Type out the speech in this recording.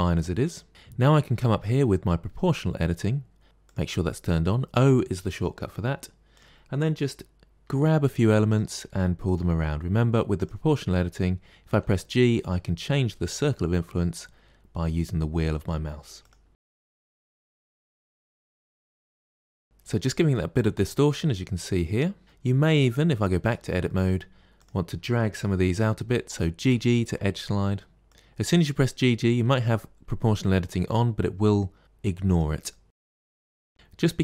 fine as it is. Now I can come up here with my proportional editing, make sure that's turned on. O is the shortcut for that. And then just grab a few elements and pull them around. Remember, with the proportional editing, if I press G, I can change the circle of influence by using the wheel of my mouse. So just giving that a bit of distortion, as you can see here. You may even, if I go back to edit mode, want to drag some of these out a bit, so GG to edge slide. As soon as you press GG, you might have proportional editing on, but it will ignore it. Just be